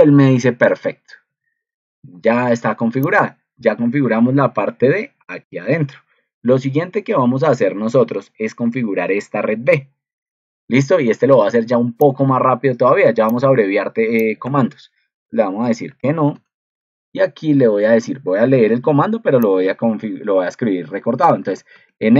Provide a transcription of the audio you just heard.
él me dice perfecto, ya está configurada, ya configuramos la parte D aquí adentro. Lo siguiente que vamos a hacer nosotros es configurar esta red B. ¿Listo? Y este lo va a hacer ya un poco más rápido todavía. Ya vamos a abreviar comandos. Le vamos a decir que no. Y aquí le voy a decir, voy a leer el comando, pero lo voy a escribir recortado. Entonces, en